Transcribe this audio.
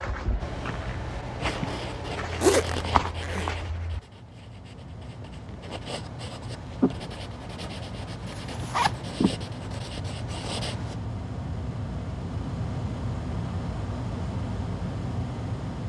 (no speech)